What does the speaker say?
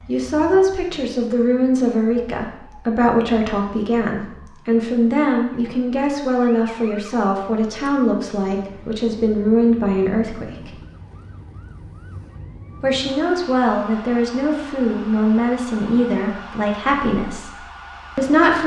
You saw those pictures of the ruins of Arica, about which our talk began, and from them you can guess well enough for yourself what a town looks like which has been ruined by an earthquake. Where she knows well that there is no food nor medicine either, like happiness. It is not